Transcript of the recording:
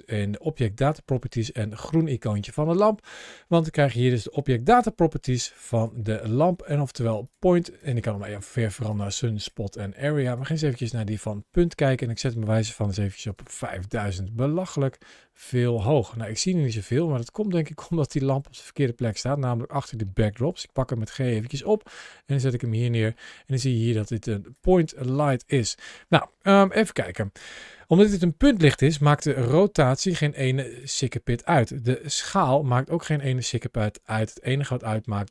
een Object Data Properties en groen icoontje van de lamp. Want dan krijg je hier dus de Object Data Properties van de lamp. En oftewel point. En ik kan hem even veranderen naar Sun, Spot en Area. We gaan eens eventjes naar die van punt kijken. En ik zet hem bij wijze van eens eventjes op 5000. Belachelijk veel hoger. Nou, ik zie nu niet zoveel. Maar dat komt denk ik omdat die lamp op de verkeerde plek staat. Namelijk achter de backdrops. Ik pak hem met G eventjes op. En dan zet ik hem hier neer. En dan zie je hier dat dit een point light is. Nou, even kijken. Omdat dit een puntlicht is, maakt de rotatie geen ene sikkepit uit. De schaal maakt ook geen ene sikkepit uit. Het enige wat uitmaakt